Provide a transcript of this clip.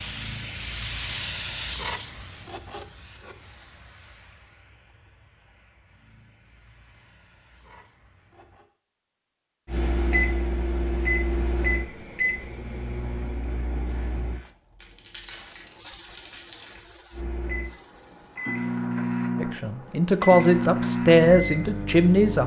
Into closets, upstairs, into chimneys,